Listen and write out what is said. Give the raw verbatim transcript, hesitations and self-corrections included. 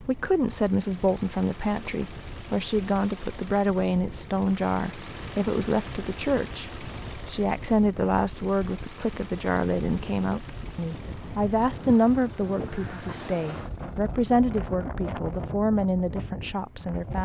"We couldn't," said Missus Bolton from the pantry, where she had gone to put the bread away in its stone jar, "if it was left to the church." She accented the last word with a click of the jar lid, and came out to me. "I've asked a number of the workpeople to stay representative workpeople, the foremen in the different shops and their families.